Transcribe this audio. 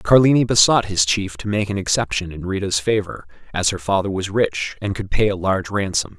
Carlini besought his chief to make an exception in Rita's favor, as her father was rich and could pay a large ransom.